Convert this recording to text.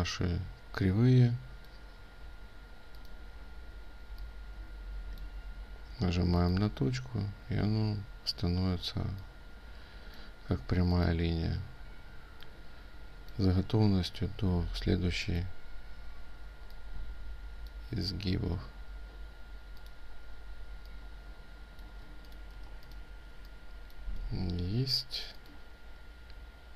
наши кривые. Нажимаем на точку, и оно становится как прямая линия за готовностью до следующей изгибов. Есть.